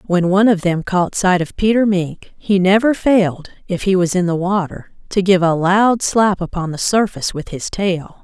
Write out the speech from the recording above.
When one of them caught sight of Peter Mink, he never failed, if he was in the water, to give a loud slap upon the surface with his tail.